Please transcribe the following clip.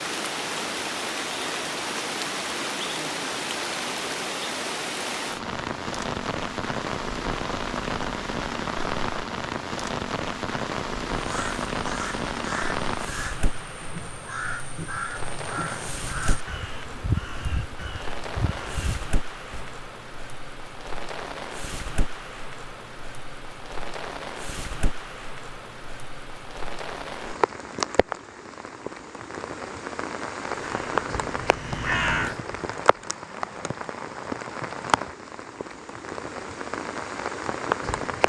(no speech)